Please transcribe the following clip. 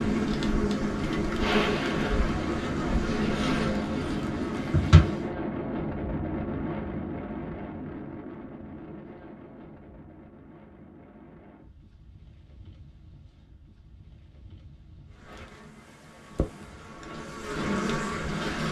(no speech)